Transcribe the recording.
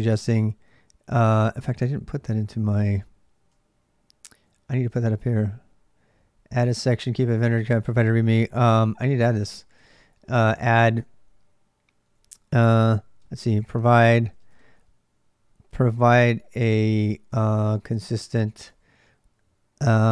suggesting, in fact, I didn't put that into my, I need to put that up here. Add a section, keep a vendor provider readme. I need to add this. Add, let's see, provide a consistent